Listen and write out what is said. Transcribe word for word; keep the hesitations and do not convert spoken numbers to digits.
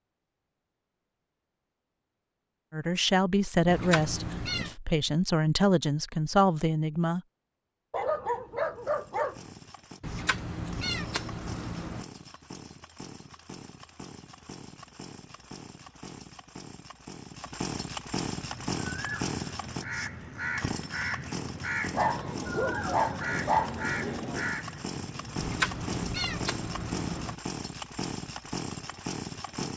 Murder shall be set at rest if patience or intelligence can solve the enigma.